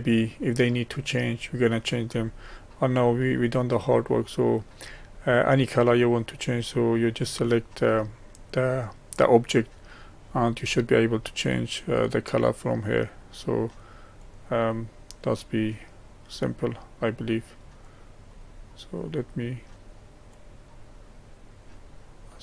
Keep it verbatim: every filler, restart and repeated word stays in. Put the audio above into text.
maybe if they need to change, we're gonna change them. Oh no, we, we done the hard work. So uh, any color you want to change, so you just select uh, the, the object and you should be able to change uh, the color from here. So um, that's be simple, I believe. So let me